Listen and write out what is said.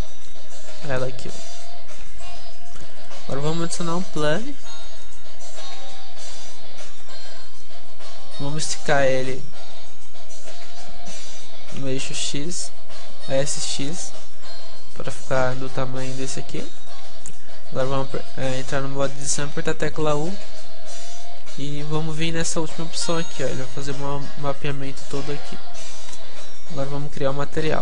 Ela aqui, ó. Agora vamos adicionar um plane. Vamos esticar ele no eixo X, SX, para ficar do tamanho desse aqui. Agora vamos entrar no modo edição, apertar a tecla U e vamos vir nessa última opção aqui, ó. Ele vai fazer um mapeamento todo aqui. Agora vamos criar o material.